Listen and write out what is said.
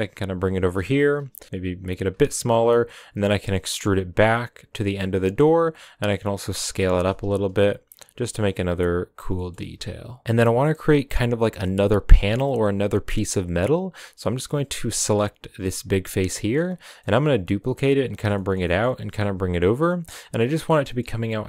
I kind of bring it over here, maybe make it a bit smaller, and then I can extrude it back to the end of the door, and I can also scale it up a little bit just to make another cool detail. And then I want to create kind of like another panel or another piece of metal. So I'm just going to select this big face here, and I'm going to duplicate it and kind of bring it out and kind of bring it over. And I just want it to be coming out